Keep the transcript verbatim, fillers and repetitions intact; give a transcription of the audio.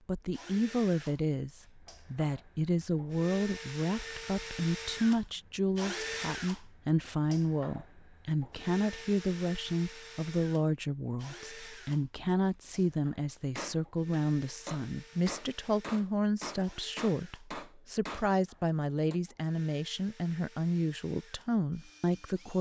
But the evil of it is that it is a world wrapped up in too much jewelers' cotton and fine wool, and cannot hear the rushing of the larger worlds, and cannot see them as they circle round the sun." Mister Tulkinghorn stopped short, surprised by my lady's animation and her unusual tone. Like the